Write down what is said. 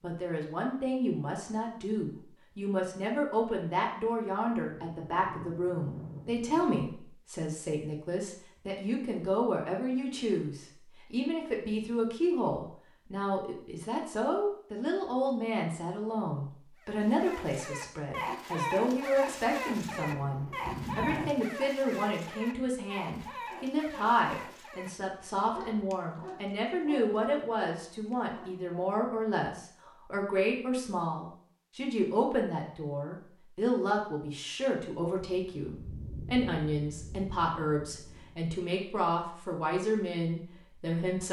But there is one thing you must not do. You must never open that door yonder at the back of the room. They tell me, says St. Nicholas, that you can go wherever you choose, even if it be through a keyhole. Now, is that so? The little old man sat alone, but another place was spread, as though he were expecting someone. Everything the fiddler wanted came to his hand. He lived high, and slept soft and warm, and never knew what it was to want either more or less, or great or small. Should you open that door, ill luck will be sure to overtake you. And onions, and pot herbs, and to make broth for wiser men than himself.